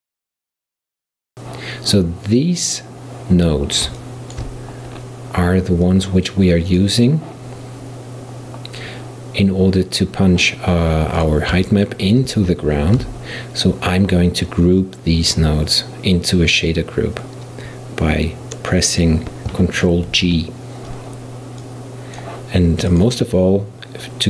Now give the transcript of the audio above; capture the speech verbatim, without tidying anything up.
So these nodes are the ones which we are using in order to punch uh, our height map into the ground. So I'm going to group these nodes into a shader group by pressing control G. And uh, most of all, to